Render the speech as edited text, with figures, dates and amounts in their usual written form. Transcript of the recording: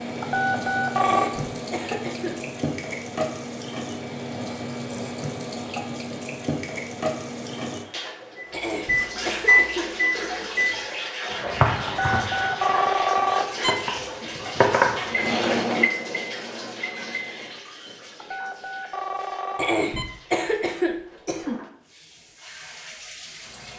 (no speech)